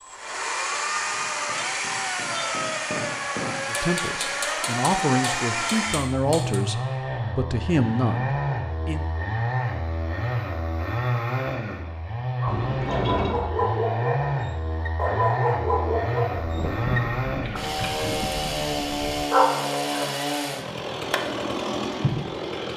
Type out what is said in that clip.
Temples and offerings were heaped on their altars, but to him none.